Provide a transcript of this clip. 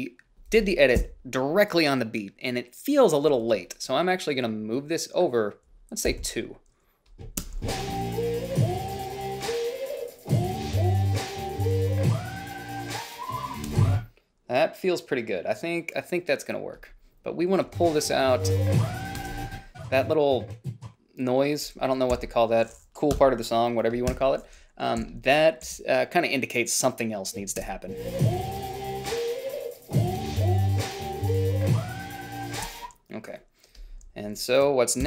did the edit directly on the beat, and it feels a little late. So I'm actually going to move this over, let's say 2. That feels pretty good. I think that's going to work. But we want to pull this out. That little noise, I don't know what to call that, cool part of the song, whatever you want to call it, that kind of indicates something else needs to happen. Okay, and so what's next?